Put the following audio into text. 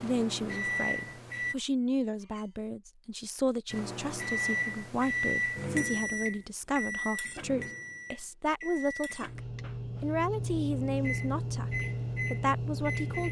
Then she was afraid, for she knew those bad birds, and she saw that she must trust her secret with Whitebird, since he had already discovered half the truth. Yes, that was Little Tuck. In reality, his name was not Tuck, but that was what he called